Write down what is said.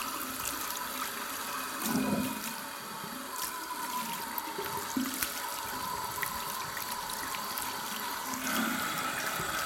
(no speech)